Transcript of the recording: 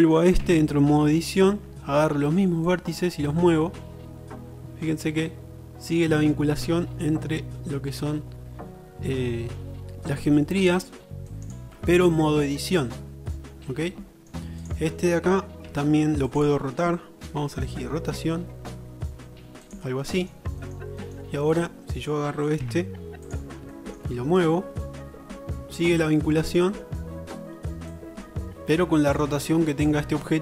Vuelvo a este, entro en modo edición, agarro los mismos vértices y los muevo. Fíjense que sigue la vinculación entre lo que son las geometrías, pero en modo edición. ¿Ok? Este de acá también lo puedo rotar. Vamos a elegir rotación, algo así. Y ahora si yo agarro este y lo muevo, sigue la vinculación, pero con la rotación que tenga este objeto.